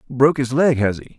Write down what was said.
Broke his leg, has he?